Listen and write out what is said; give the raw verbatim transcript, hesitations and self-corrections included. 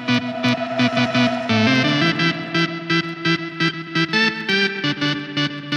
(no speech)